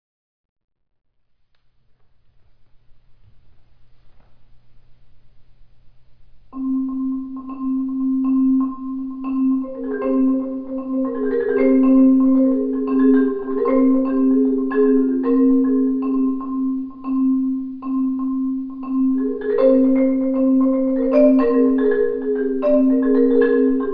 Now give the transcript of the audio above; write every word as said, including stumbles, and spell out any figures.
(no speech)